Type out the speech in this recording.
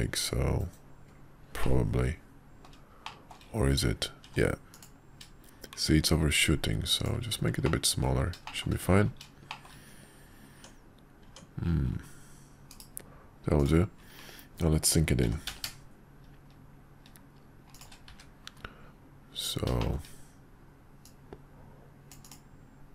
Like so, probably. Or is it? Yeah. See, it's overshooting, so just make it a bit smaller. Should be fine. That'll do. Now let's sink it in. So